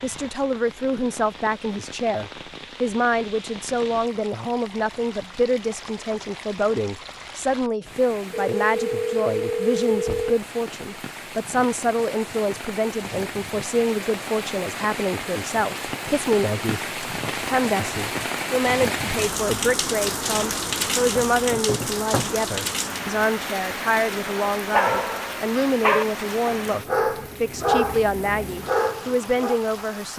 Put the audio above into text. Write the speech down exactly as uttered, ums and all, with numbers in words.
Mister Tulliver threw himself back in his chair. His mind, which had so long been the home of nothing but bitter discontent and foreboding, suddenly filled by the magic of joy with visions of good fortune, but some subtle influence prevented him from foreseeing the good fortune as happening to himself. Kiss me, Maggie. Come, Bessie. We'll manage to pay for a brick grave, Tom, so as your mother and me can lie together. His armchair, tired with a long ride, and ruminating with a worn look, fixed chiefly on Maggie, who was bending over her